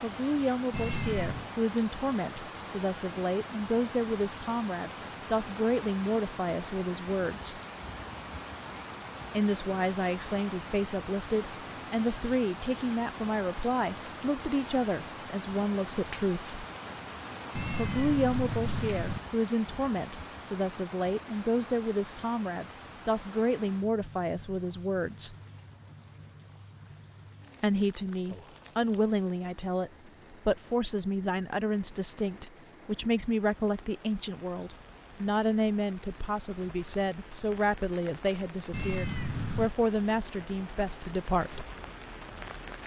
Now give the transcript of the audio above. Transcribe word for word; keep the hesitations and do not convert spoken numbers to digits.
For Gulielmo Borcia, who is in torment thus of late, and goes there with his comrades, doth greatly mortify us with his words." In this wise I exclaimed with face uplifted, and the three, taking that for my reply, looked at each other as one looks at truth. For Gulielmo Borcia, who is in torment thus of late, and goes there with his comrades, doth greatly mortify us with his words. And he to me, unwillingly I tell it, but forces me thine utterance distinct, which makes me recollect the ancient world. Not an amen could possibly be said, so rapidly as they had disappeared, wherefore the master deemed best to depart.